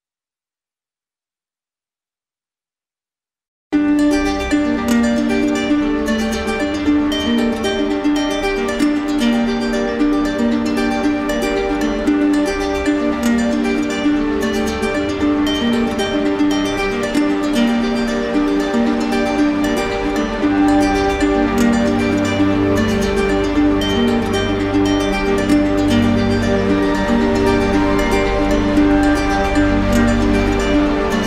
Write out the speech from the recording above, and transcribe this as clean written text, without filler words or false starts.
(no speech)